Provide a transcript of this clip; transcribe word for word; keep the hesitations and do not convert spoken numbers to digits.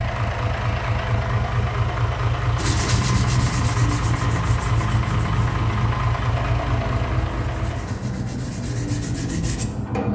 (no speech)